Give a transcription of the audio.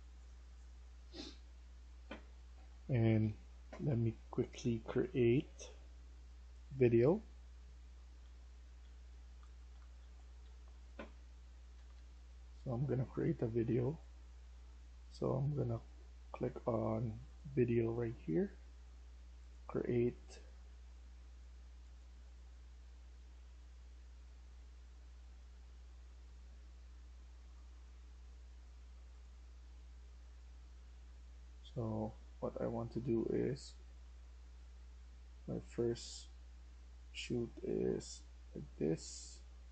And let me quickly create video. So I'm gonna create a video. So I'm gonna click on video right here, create. So what I want to do is, my first shoot is like this.